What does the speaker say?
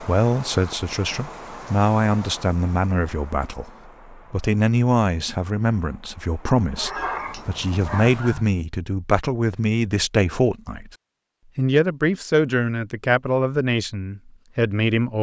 "Well," said Sir Tristram, "now I understand the manner of your battle. But in any wise have remembrance of your promise that ye have made with me to do battle with me this day fortnight." And yet a brief sojourn at the capital of the nation had made him old.